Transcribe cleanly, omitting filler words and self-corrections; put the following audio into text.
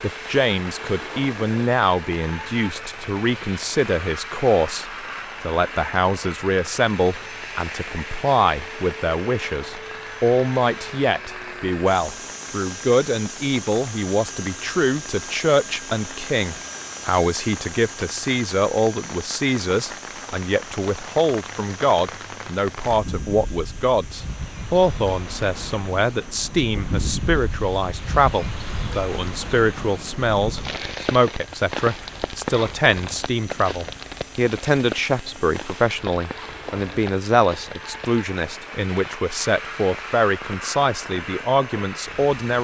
If James could even now be induced to reconsider his course, to let the Houses reassemble, and to comply with their wishes, all might yet be well. Through good and evil he was to be true to Church and King. How was he to give to Caesar all that was Caesar's, and yet to withhold from God no part of what was God's? Hawthorne says somewhere that steam has spiritualized travel, though unspiritual smells, smoke, etc., still attend steam travel. He had attended Shaftesbury professionally, and had been a zealous exclusionist, in which were set forth very concisely the arguments ordinarily